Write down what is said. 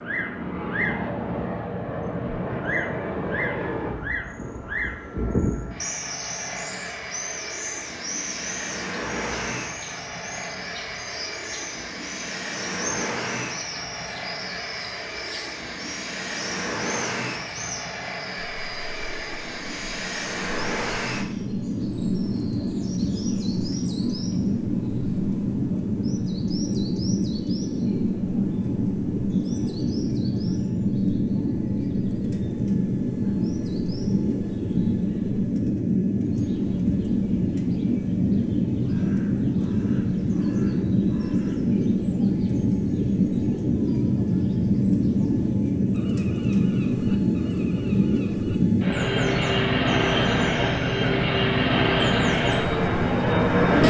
(no speech)